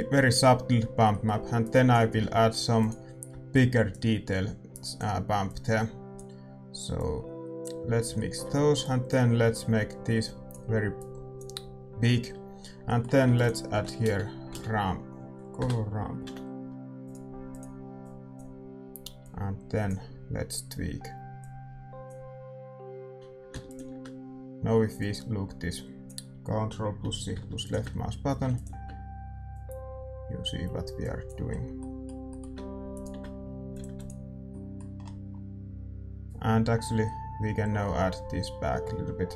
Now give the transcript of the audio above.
very subtle bump map, and then I will add some bigger detail bump there. So let's mix those, and then let's make these very big, and then let's add here ramp, color ramp, and then let's tweak. Now if we look this Ctrl plus C plus left mouse button, you see what we are doing. And actually we can now add this back a little bit.